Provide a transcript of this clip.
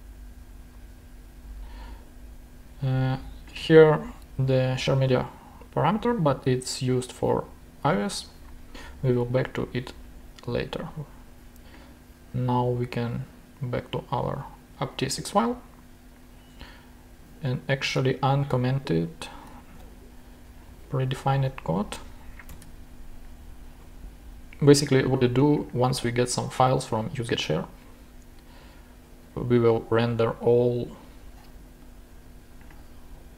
Here the share media parameter, but it's used for iOS. We will back to it later. Now we can back to our app.tsx file and actually uncommented predefined code. Basically what we do once we get some files from useGetShare, we will render all